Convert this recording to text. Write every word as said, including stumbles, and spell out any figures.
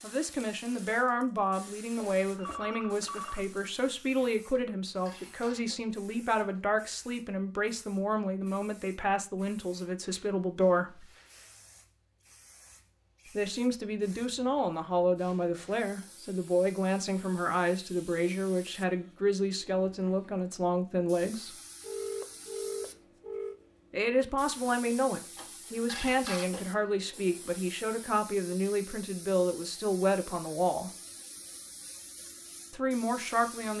Of this commission, the bare-armed Bob, leading the way with a flaming wisp of paper, so speedily acquitted himself that Cozy seemed to leap out of a dark sleep and embrace them warmly the moment they passed the lintels of its hospitable door. "There seems to be the deuce and all in the hollow down by the flare," said the boy, glancing from her eyes to the brazier, which had a grisly skeleton look on its long, thin legs. "It is possible I may know it." He was panting and could hardly speak, but he showed a copy of the newly printed bill that was still wet upon the wall. Three more sharply on the